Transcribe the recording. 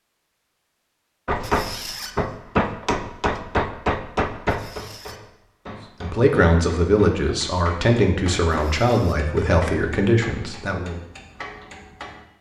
Playgrounds of the villages are tending to surround child life with healthier conditions.